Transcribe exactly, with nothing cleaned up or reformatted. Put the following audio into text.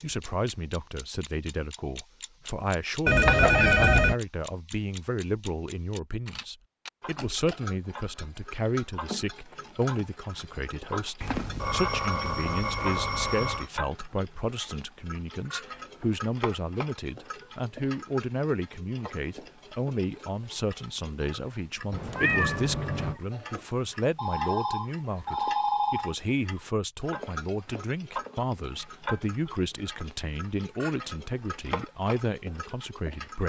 "You surprise me, Doctor," said Lady Delacour; "for I assure you that you have the character of being very liberal in your opinions. It was certainly the custom to carry to the sick only the consecrated host. Such inconvenience is scarcely felt by Protestant communicants, whose numbers are limited, and who ordinarily communicate only on certain Sundays of each month. It was this chaplain who first led my lord to Newmarket. It was he who first taught my lord to drink. Fathers, but the Eucharist is contained in all its integrity either in the consecrated bread